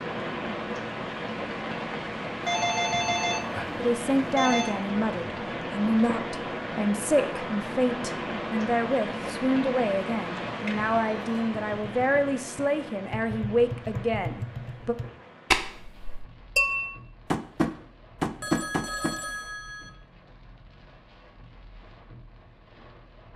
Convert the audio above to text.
But he sank down again and muttered, "I will not. I am sick and faint," and therewith swooned away again. And now I deem that I will verily slay him ere he wake again. But